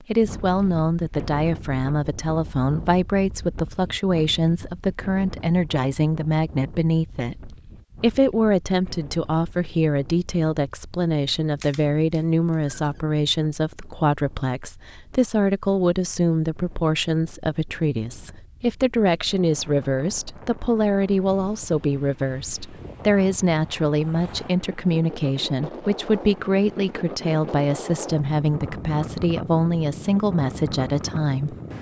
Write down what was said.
It is well known that the diaphragm of a telephone vibrates with the fluctuations of the current energizing the magnet beneath it. If it were attempted to offer here a detailed explanation of the varied and numerous operations of the quadruplex, this article would assume the proportions of a treatise. If the direction is reversed, the polarity will also be reversed. There is naturally much intercommunication, which would be greatly curtailed by a system having the capacity of only a single message at a time.